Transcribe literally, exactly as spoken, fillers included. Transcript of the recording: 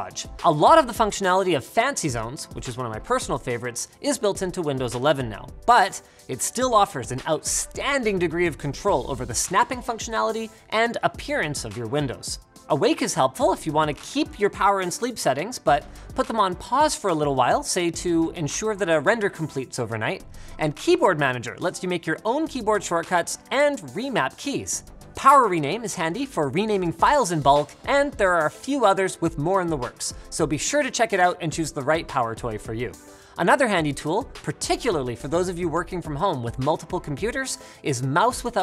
A lot of the functionality of Fancy Zones, which is one of my personal favorites, is built into Windows eleven now, but it still offers an outstanding degree of control over the snapping functionality and appearance of your windows. Awake is helpful if you want to keep your power and sleep settings, but put them on pause for a little while, say to ensure that a render completes overnight. And Keyboard Manager lets you make your own keyboard shortcuts and remap keys. Power Rename is handy for renaming files in bulk, and there are a few others with more in the works, so be sure to check it out and choose the right power toy for you. Another handy tool, particularly for those of you working from home with multiple computers, is Mouse Without